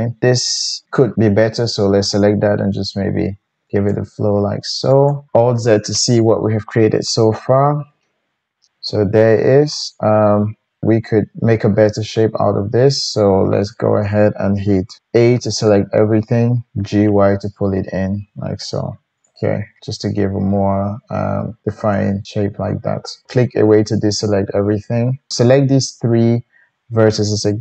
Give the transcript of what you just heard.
This could be better, so let's select that and just maybe give it a flow like so. Alt Z to see what we have created so far. So there it is. We could make a better shape out of this. So let's go ahead and hit A to select everything, GY to pull it in like so. Okay, just to give a more defined shape like that. Click away to deselect everything. Select these 3 vertices again.